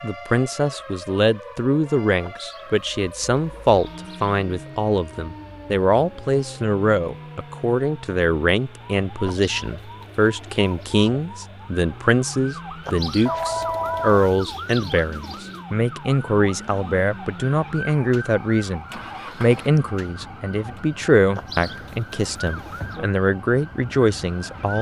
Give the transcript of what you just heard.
The princess was led through the ranks, but she had some fault to find with all of them. They were all placed in a row, according to their rank and position. First came kings, then princes, then dukes, earls, and barons. Make inquiries, Albert, but do not be angry without reason. Make inquiries, and if it be true, act and kiss him. And there were great rejoicings all